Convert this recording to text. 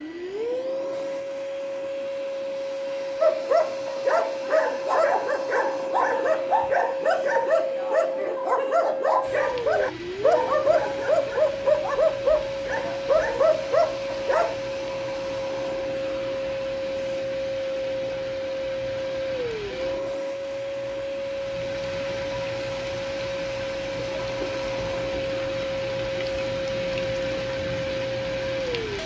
(no speech)